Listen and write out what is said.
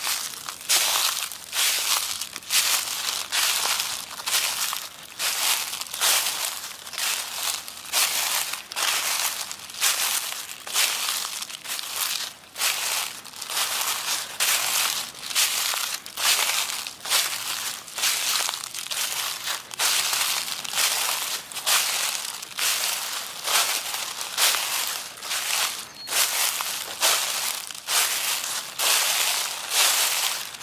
(no speech)